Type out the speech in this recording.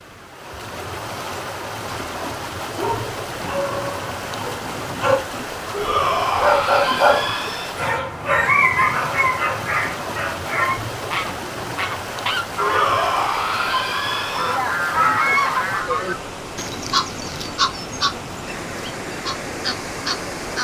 (no speech)